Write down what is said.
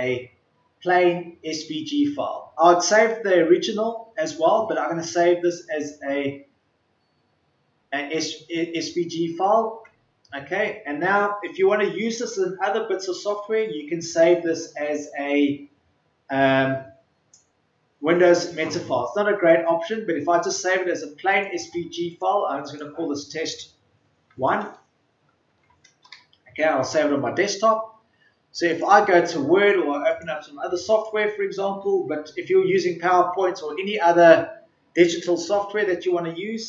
a plain SVG file. I would save the original as well, but I'm going to save this as an SVG file. Okay, and now if you want to use this in other bits of software, you can save this as a Windows meta file. It's not a great option, but if I just save it as a plain SVG file, I'm just going to call this test1. Okay, I'll save it on my desktop. So if I go to Word or open up some other software, for example, but if you're using PowerPoint or any other digital software that you want to use,